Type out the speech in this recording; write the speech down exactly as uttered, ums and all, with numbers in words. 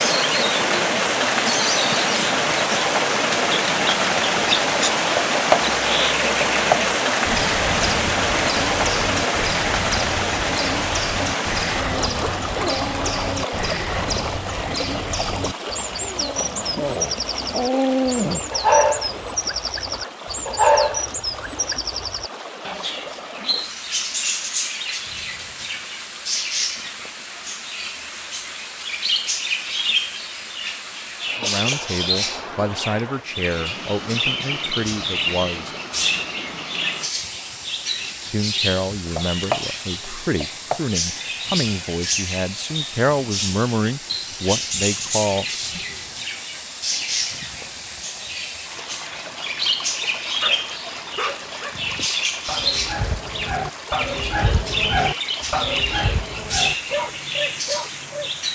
A round table, by the side of her chair, oh infinitely pretty it was. Soon, Carol, you remember what a pretty, crooning, humming voice she had. Soon Carol was murmuring what they call